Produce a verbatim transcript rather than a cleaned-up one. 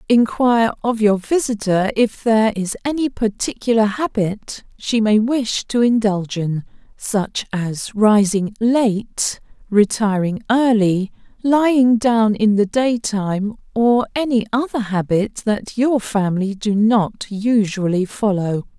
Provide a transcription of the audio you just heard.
Inquire of your visitor if there is any particular habit she may wish to indulge in, such as rising late, retiring early, lying down in the daytime, or any other habit that your family do not usually follow.